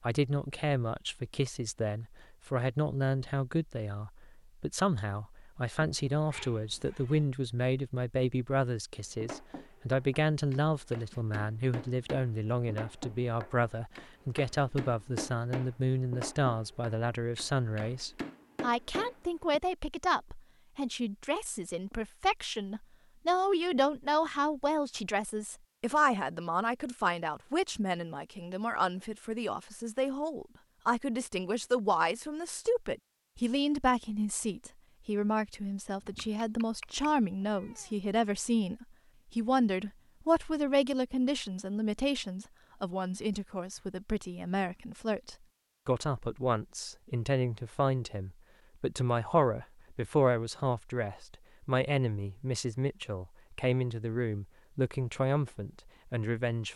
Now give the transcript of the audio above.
I did not care much for kisses then, for I had not learned how good they are, but somehow I fancied afterwards that the wind was made of my baby brother's kisses, and I began to love the little man who had lived only long enough to be our brother and get up above the sun and the moon and the stars by the ladder of sun rays. I can't think where they pick it up, and she dresses in perfection. No, you don't know how well she dresses. If I had them on, I could find out which men in my kingdom are unfit for the offices they hold. I could distinguish the wise from the stupid. He leaned back in his seat. He remarked to himself that she had the most charming nose he had ever seen. He wondered what were the regular conditions and limitations of one's intercourse with a pretty American flirt. Got up at once, intending to find him, but to my horror, before I was half dressed, my enemy, Mrs. Mitchell, came into the room, looking triumphant and revengeful.